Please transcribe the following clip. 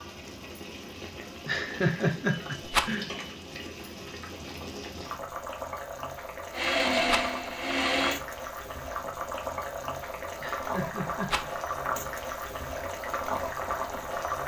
(no speech)